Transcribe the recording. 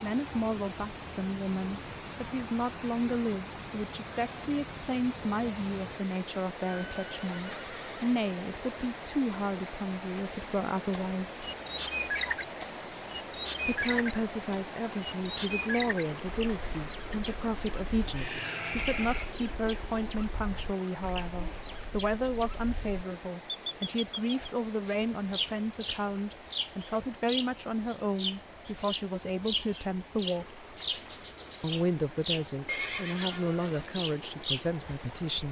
Man is more robust than woman, but these not longer live, which exactly explains my view of the nature of their attachments. Nay, it would be too hard upon you if it were otherwise. But time pacifies everything to the glory of the dynasty and the profit of Egypt. We could not keep her appointment punctually, however. The weather was unfavorable, and she had grieved over the rain on her friend's account, and felt it very much on her own, before she was able to attempt the walk. Wind of the desert, and I have no longer courage to present my petition.